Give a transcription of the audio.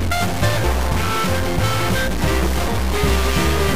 (no speech)